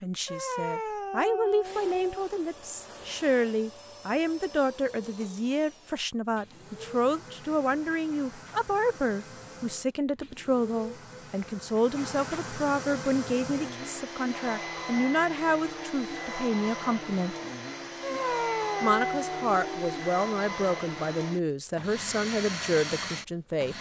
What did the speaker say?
And she said, "I will leave my name to the lips. Surely I am the daughter of the Vizier Feshnavat, betrothed to a wandering youth, a barber, who sickened at the betrothal, and consoled himself with a proverb when he gave me the kiss of contract, and knew not how with truth to pay me a compliment." Monica's heart was well nigh broken by the news that her son had abjured the Christian faith.